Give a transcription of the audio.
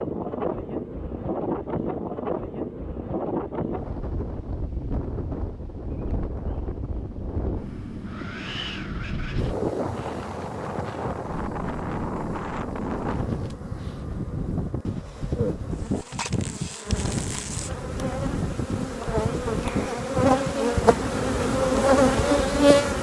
(no speech)